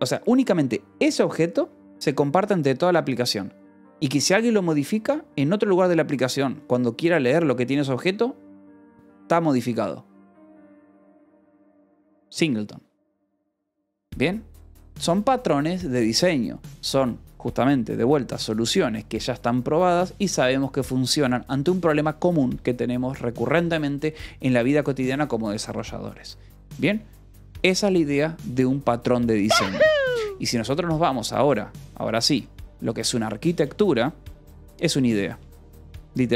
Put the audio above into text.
O sea, únicamente ese objeto se comparte entre toda la aplicación. Y que si alguien lo modifica, en otro lugar de la aplicación, cuando quiera leer lo que tiene ese objeto, está modificado. Singleton. Bien. Son patrones de diseño. Son justamente, de vuelta, soluciones que ya están probadas y sabemos que funcionan ante un problema común que tenemos recurrentemente en la vida cotidiana como desarrolladores. Bien, esa es la idea de un patrón de diseño. Y si nosotros nos vamos ahora sí, lo que es una arquitectura, es una idea.